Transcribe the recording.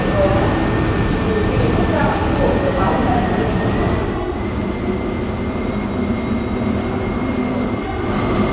(no speech)